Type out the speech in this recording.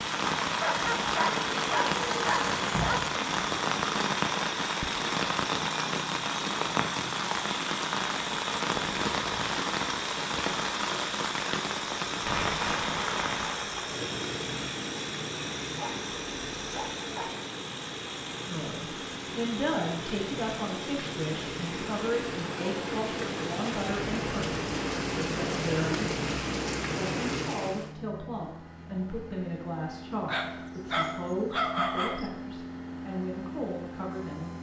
When done, take it up on a fish dish and cover it with baked Brussels, warm butter, and curd. Let very soon. Let them scald till plump, and put them in a glass jar, with some cloves and 4 peppers, and when cold cover them